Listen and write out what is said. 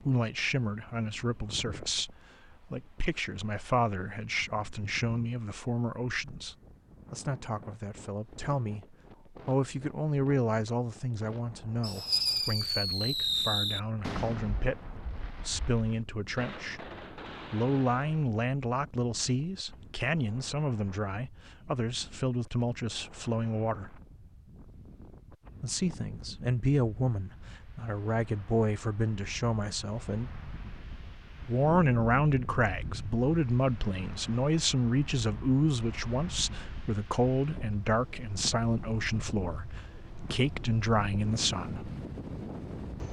Moonlight shimmered on its rippled surface, like pictures my father had often shown me of the former oceans. Let's not talk of that, Philip. Tell me. Oh, if you could only realize all the things I want to know. Spring-fed lake, far down in a cauldron pit, spilling into a trench. Low-lying, landlocked little seas. Canyons, some of them dry, others filled with tumultuous, flowing water. Let's see things, and be a woman, not a ragged boy forbidden to show myself, and... Worn and rounded crags, bloated mud plains, noisome reaches of ooze which once were the cold and dark and silent ocean floor, caked and drying in the sun.